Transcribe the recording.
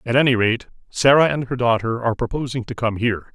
At any rate, Sarah and her daughter are proposing to come here.